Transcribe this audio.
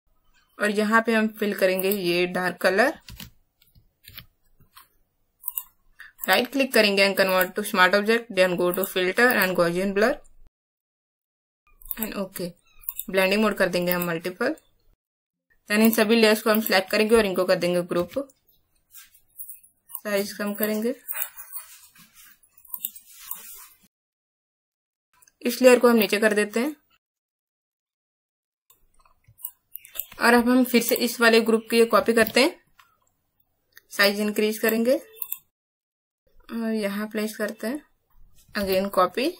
और यहाँ पे हम फिल करेंगे ये डार्क कलर। राइट क्लिक करेंगे and convert to smart object, then go to filter and Gaussian blur and okay. Blending mode कर देंगे हम मल्टीपल। देन इन सभी लेयर्स को हम सिलेक्ट करेंगे और इनको कर देंगे ग्रुप। साइज कम करेंगे। इस लेयर को हम नीचे कर देते हैं और अब हम फिर से इस वाले ग्रुप की कॉपी करते हैं। साइज इंक्रीज करेंगे और यहाँ प्लेस करते हैं। Again copy